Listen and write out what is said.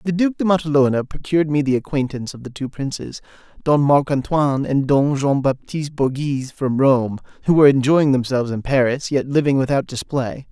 The Duc de Matalona procured me the acquaintance of the two princes, Don Marc-Antoine and Don Jean-Baptiste Borghese from Rome, who were enjoying themselves in Paris, yet living without display.